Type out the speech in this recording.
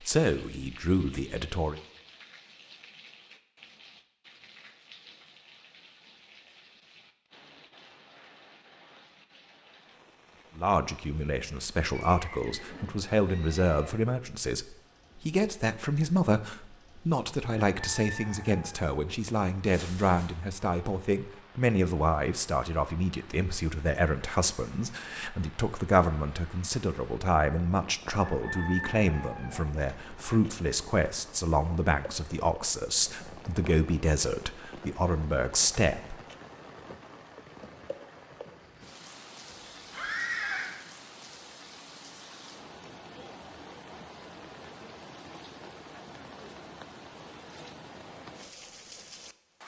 So he drew the editorial. Large accumulation of special articles that was held in reserve for emergencies. He gets that from his mother. Not that I like to say things against her when she's lying dead and drowned in her sty, poor thing. Many of the wives started off immediately in pursuit of their errant husbands, and it took the government a considerable time and much trouble to reclaim them from their fruitless quests along the banks of the Oxus, the Gobi Desert, the Orenburg Steppe.